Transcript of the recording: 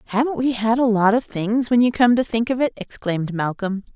"Haven't we had a lot of things when you come to think of it?" exclaimed Malcolm.